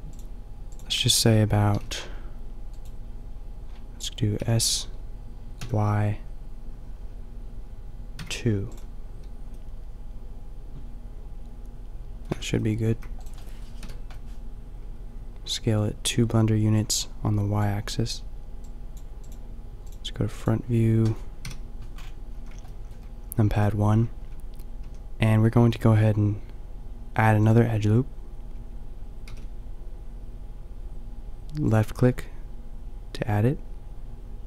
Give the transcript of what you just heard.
let's just say about, let's do SY2. That should be good. Scale it 2 Blender units on the y-axis. Let's go to front view, numpad 1, and we're going to go ahead and add another edge loop. Left click to add it.